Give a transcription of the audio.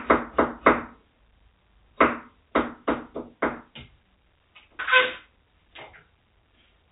(no speech)